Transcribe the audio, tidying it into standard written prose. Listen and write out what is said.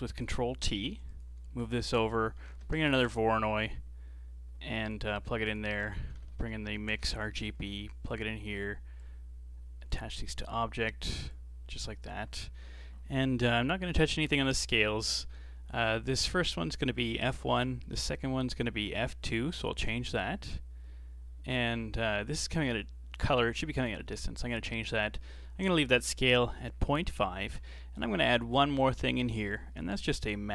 with Control-T, move this over, bring in another Voronoi, and plug it in there, bring in the mix RGB, plug it in here, attach these to object, just like that. And I'm not going to touch anything on the scales. This first one's going to be F1, the second one's going to be F2, so I'll change that. And this is coming at a color, it should be coming at a distance. I'm going to change that. I'm going to leave that scale at 0.5, and I'm going to add one more thing in here, and that's just a